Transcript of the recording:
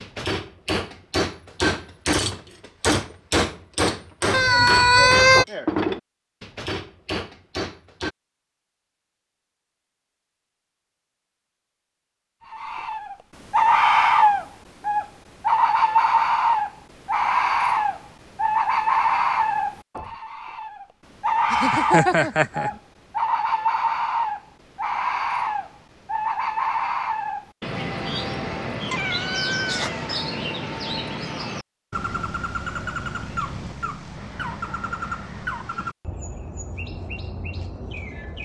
There.